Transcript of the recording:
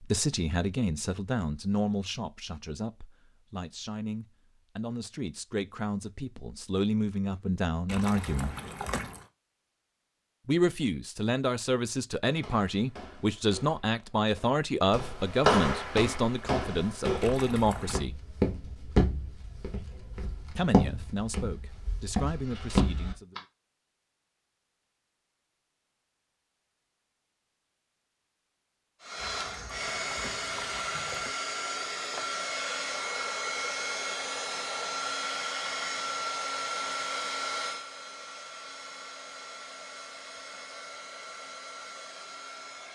The city had again settled down to normal shop shutters up, lights shining, and on the streets great crowds of people slowly moving up and down and arguing. We refuse to lend our services to any party which does not act by authority of a government based on the confidence of all in democracy. Kamenev now spoke, describing the proceedings of the...